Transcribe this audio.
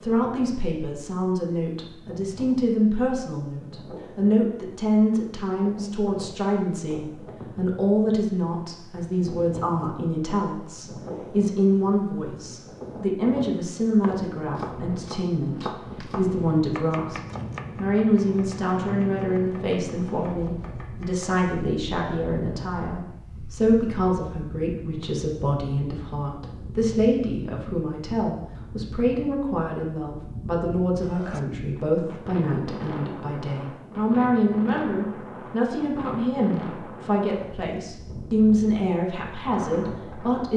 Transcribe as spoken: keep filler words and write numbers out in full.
Throughout these papers sounds a note, a distinctive and personal note, a note that tends at times towards stridency, and all that is not, as these words are in italics, is in one voice. The image of a cinematograph entertainment is the one to grasp. Marine was even stouter and redder in the face than formerly, and decidedly shabbier in attire. So because of her great riches of body and of heart, this lady, of whom I tell, was prayed and required in love by the lords of her country, both by night and by day. Now Marian, remember, nothing about him, if I get the place. Seems an air of haphazard, but